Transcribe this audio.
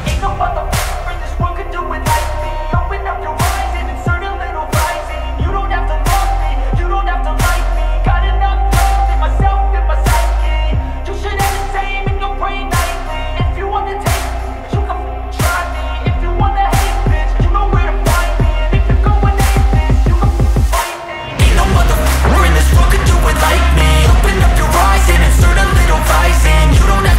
Ain't no motherfucker in this world could do it like me. Open up your eyes and insert a little rising. You don't have to love me, you don't have to like me. Got enough love in myself and my psyche. You should have the same in your brain nightly. If you want to take me, you can try me. If you want to hate, bitch, you know where to find me. And if you're going hate this, you can fight me. Ain't no motherfucker in this world could do it like me. Open up your eyes and insert a little rising. You don't have